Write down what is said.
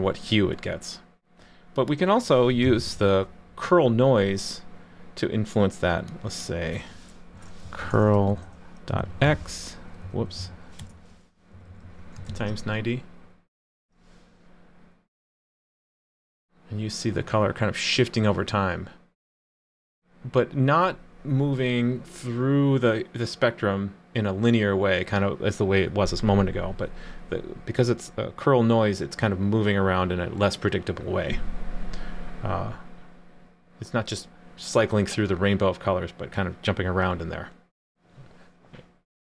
what hue it gets. But we can also use the curl noise to influence that. Let's say curl.x, whoops, times 90. And you see the color kind of shifting over time, but not moving through the spectrum in a linear way, kind of as the way it was this moment ago. But because it's a curl noise, it's kind of moving around in a less predictable way. It's not just cycling through the rainbow of colors, but kind of jumping around in there.